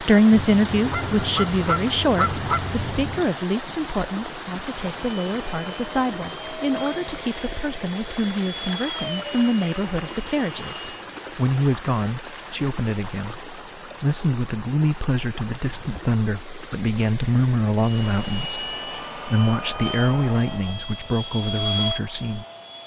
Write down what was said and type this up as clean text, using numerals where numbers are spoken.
During this interview, which should be very short, the speaker of least importance ought to take the lower part of the sidewalk, in order to keep the person with whom he is conversing from the neighborhood of the carriages. When he was gone, she opened it again, listened with a gloomy pleasure to the distant thunder that began to murmur along the mountains, and watched the arrowy lightnings which broke over the remoter scene.